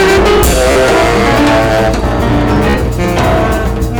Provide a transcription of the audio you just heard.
(no speech)